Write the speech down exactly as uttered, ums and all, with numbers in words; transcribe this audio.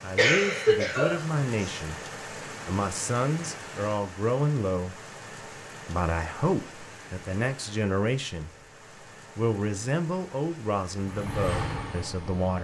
I live for the good of my nation, and my sons are all growing low, but I hope that the next generation will resemble old Rosin the bow of the water.